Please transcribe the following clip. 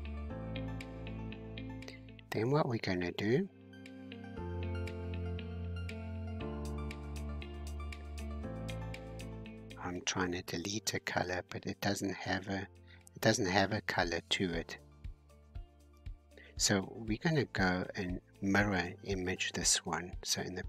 Then what we're going to do, I'm trying to delete a color, but it doesn't have a color to it. So we're going to go and mirror image this one. So in the